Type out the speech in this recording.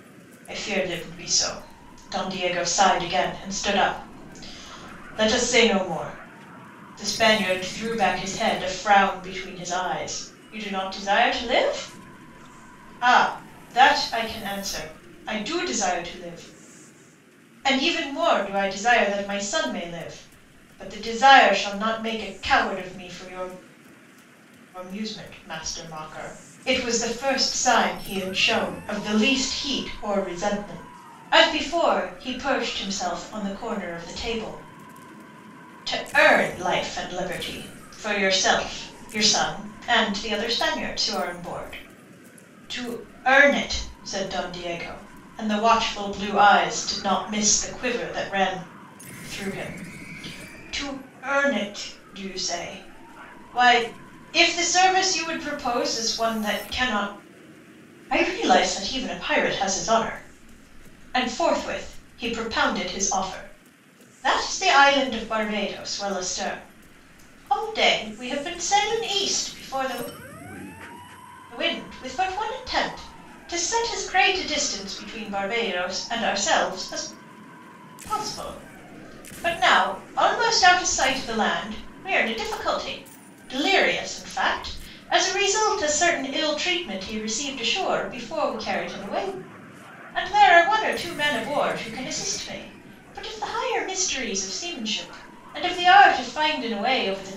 I feared it would be so. Don Diego sighed again and stood up. Let us say no more. The Spaniard threw back his head, a frown between his eyes. You do not desire to live? Ah, that I can answer. I do desire to live. And even more do I desire that my son may live. But the desire shall not make a coward of me for your amusement, Master Mocker. It was the first sign he had shown of the least heat or resentment. As before, he perched himself on the corner of the table. To earn life and liberty for yourself, your son, and the other Spaniards who are on board. To earn it, said Don Diego, and the watchful blue eyes did not miss the quiver that ran through him. To earn it, do you say? Why, if the service you would propose is one that cannot... I realize that even a pirate has his honor. And forthwith he propounded his offer. That is the island of Barbados, well astern. All day we have been sailing east before the wind, with but one intent, to set as great a distance between Barbados and ourselves as possible. But now, almost out of sight of the land, we are in a difficulty. Delirious, in fact, as a result of certain ill treatment he received ashore before we carried him away. And there are 1 or 2 men aboard who can assist me. But of the higher mysteries of seamanship, and of the art of finding a way over the